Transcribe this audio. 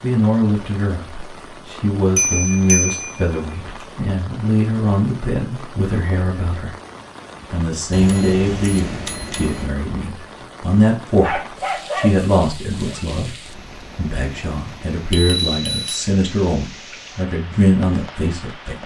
Leonora lifted her up. She was the nearest featherweight, and laid her on the bed with her hair about her. On the same day of the year, she had married me. On that 4th, she had lost Edward's love, and Bagshaw had appeared like a sinister omen, like a grin on the face of fate.